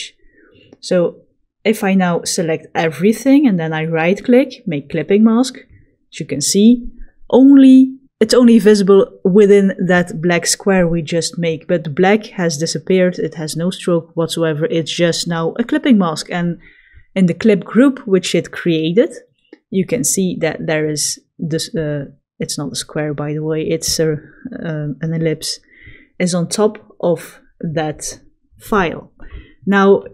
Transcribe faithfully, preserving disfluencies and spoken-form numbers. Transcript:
So if I now select everything and then I right click, make clipping mask, as you can see, only it's only visible within that black square we just made, but the black has disappeared. It has no stroke whatsoever. It's just now a clipping mask. And in the clip group which it created, you can see that there is this, uh, it's not a square by the way, it's a, uh, an ellipse, is on top of that file. Now